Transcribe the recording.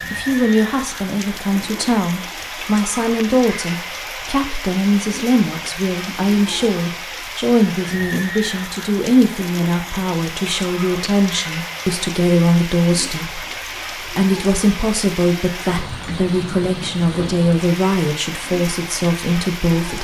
If you and your husband ever come to town, my son and daughter, Captain and Mrs. Lennox will, I am sure, join with me in wishing to do anything in our power to show you attention. We was together on the doorstep, and it was impossible but that the recollection of the day of the riot should force itself into both